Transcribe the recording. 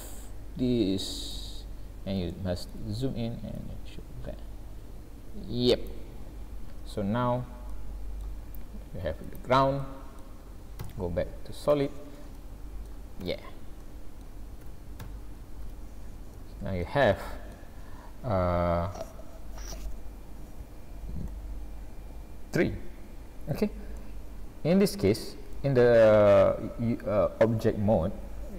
this, and you must zoom in and show that. Yep. So now you have the ground. Go back to solid. Yeah. Now you have tree. Okay. In this case, in the object mode,